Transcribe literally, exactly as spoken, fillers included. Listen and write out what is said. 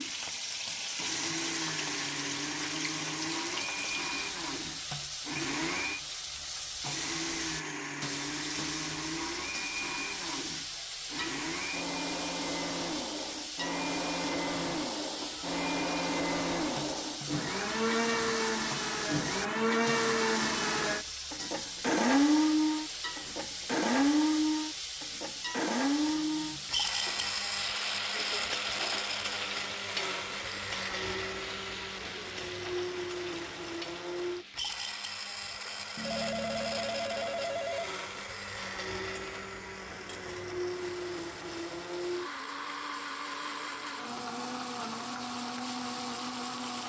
(no speech)